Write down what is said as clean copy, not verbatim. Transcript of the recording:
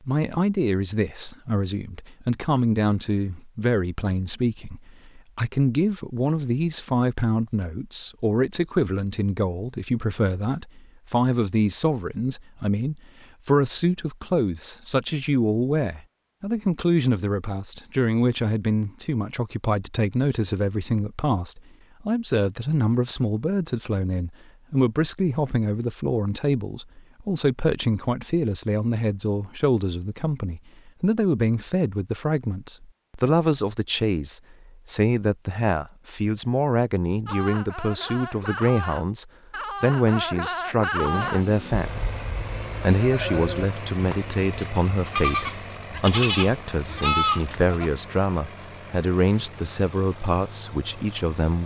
My idea is this, I resumed, and calming down to very plain speaking. I can give one of these £5 notes, or its equivalent in gold, if you prefer that, 5 of these sovereigns, I mean, for a suit of clothes such as you all wear. At the conclusion of the repast, during which I had been too much occupied to take notice of everything that passed, I observed that a number of small birds had flown in, and were briskly hopping over the floor and tables, also perching quite fearlessly on the heads or shoulders of the company, and that they were being fed with the fragments. The lovers of the chase say that the hare feels more agony during the pursuit of the greyhounds than when she is struggling in their fangs. And here she was left to meditate upon her fate, until the actors in this nefarious drama had arranged the several parts which each of them